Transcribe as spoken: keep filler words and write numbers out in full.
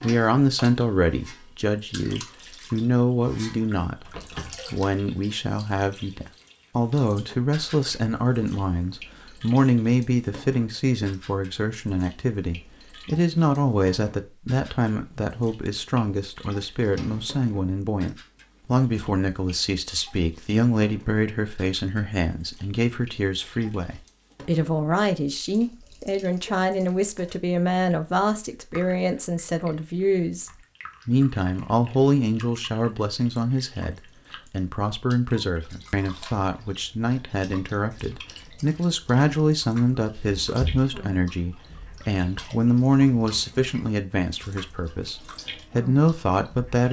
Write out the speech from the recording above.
We are on the scent already. Judge you, who know what we do not, when we shall have ye down. Although, to restless and ardent minds, morning may be the fitting season for exertion and activity, it is not always at the, that time that hope is strongest or the spirit most sanguine and buoyant. Long before Nicholas ceased to speak, the young lady buried her face in her hands and gave her tears free way. Bit of all right, is she? Edwin tried in a whisper to be a man of vast experience and settled views. Meantime, all holy angels shower blessings on his head, and prosper and preserve him. Train of thought which night had interrupted, Nicholas gradually summoned up his utmost energy, and, when the morning was sufficiently advanced for his purpose, had no thought but that